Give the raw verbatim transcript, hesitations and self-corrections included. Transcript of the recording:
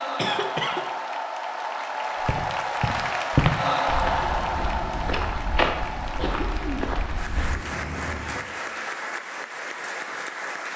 (no speech)